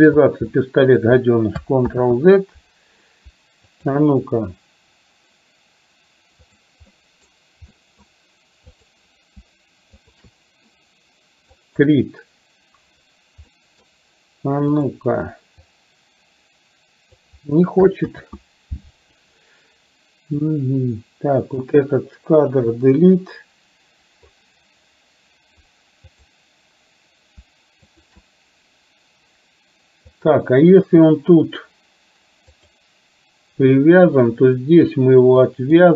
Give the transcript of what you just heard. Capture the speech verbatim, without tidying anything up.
Связаться пистолет гаденыш контрол зет. А ну-ка. Крит. А ну-ка. Не хочет. Угу. Так, вот этот кадр delete. Так, а если он тут привязан, то здесь мы его отвязываем.